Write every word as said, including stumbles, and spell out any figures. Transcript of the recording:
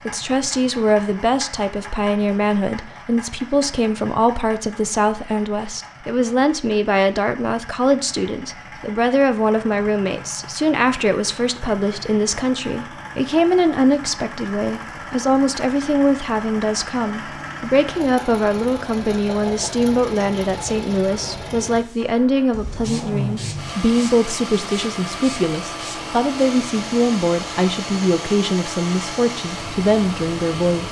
Its trustees were of the best type of pioneer manhood, and its pupils came from all parts of the South and West. It was lent me by a Dartmouth college student, the brother of one of my roommates, soon after it was first published in this country. It came in an unexpected way, as almost everything worth having does come. The breaking up of our little company when the steamboat landed at Saint Louis was like the ending of a pleasant dream. Being both superstitious and scrupulous, thought if they received me on board, I should be the occasion of some misfortune to them during their voyage.